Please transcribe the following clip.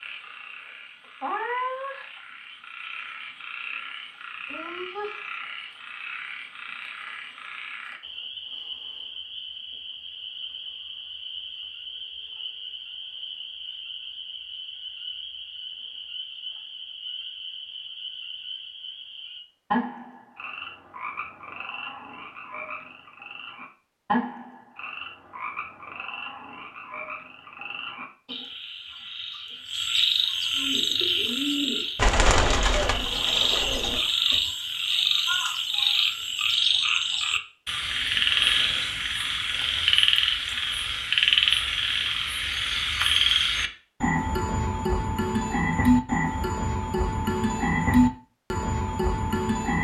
(no speech)